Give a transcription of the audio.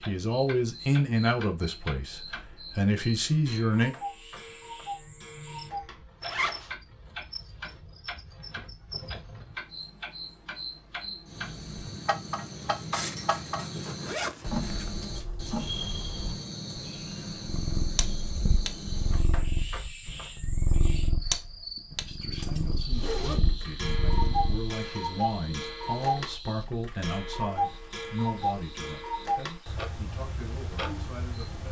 He is always in and out of this place, and if he sees your name... his wines, all sparkle and outside, no body to them. Okay? He talked it over, decided that